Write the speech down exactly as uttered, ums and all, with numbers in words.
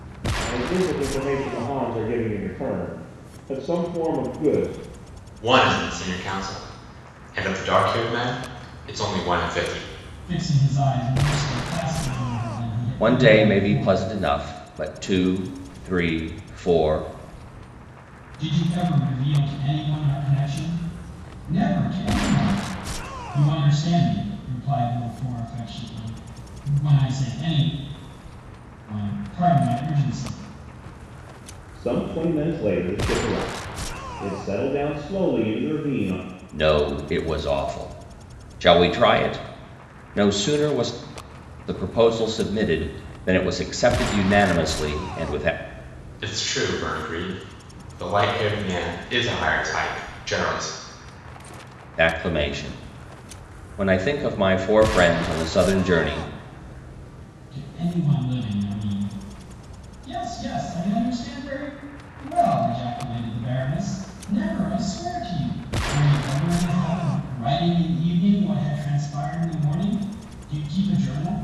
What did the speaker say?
and think of information the Hans are getting in return, but some form of good. One is in the senior council, and of the dark-haired men, it's only one in fifty. Fixing his eyes, one day may be pleasant enough, but two, three, four. Did you ever reveal to anyone our connection? Never to anyone. You understand me, replied Villefort affectionately. When I say any, um, pardon my urgency. Some twenty minutes later, the ship arrived. It settled down slowly in the ravine. No, it was awful. Shall we try it? No sooner was the proposal submitted than it was accepted unanimously and without. It's true, Vern agreed. The light-haired man is a higher type, generous. Acclamation. When I think of my four friends on the southern journey. To anyone living, I mean. Yes, yes, I can understand very well, ejaculated the Baroness. Never, I swear to you. Were you ever in the habit of writing in the evening what had transpired in the morning? Do you keep a journal?